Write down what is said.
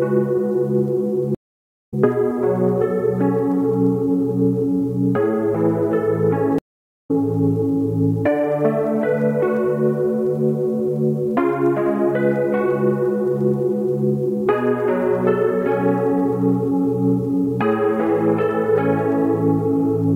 (no speech)